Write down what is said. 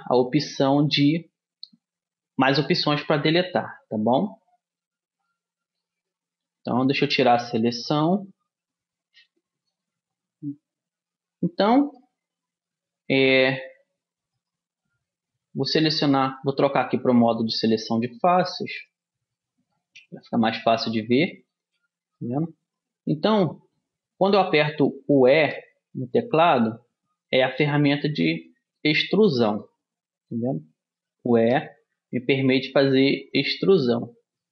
a opção de mais opções para deletar, tá bom? Então, deixa eu tirar a seleção. Então, vou selecionar, vou trocar aqui para o modo de seleção de faces, para ficar mais fácil de ver. Tá vendo? Então, quando eu aperto o E no teclado, é a ferramenta de extrusão. Tá vendo? O E me permite fazer extrusão.